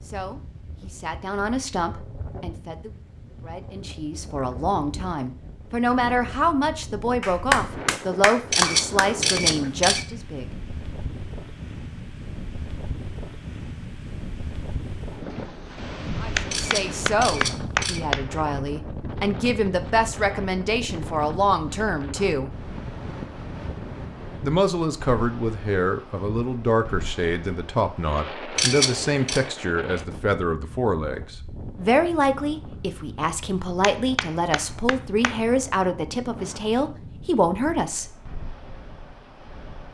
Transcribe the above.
So he sat down on a stump and fed the bread and cheese for a long time. For no matter how much the boy broke off, the loaf and the slice remained just as big. I should say so, he added dryly, and give him the best recommendation for a long term, too. The muzzle is covered with hair of a little darker shade than the top knot, and of the same texture as the feather of the forelegs. Very likely, if we ask him politely to let us pull 3 hairs out of the tip of his tail, he won't hurt us.